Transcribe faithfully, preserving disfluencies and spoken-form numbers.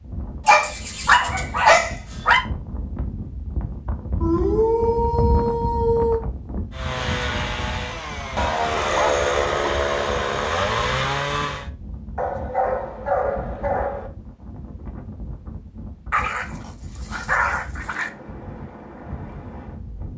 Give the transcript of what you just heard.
(no speech)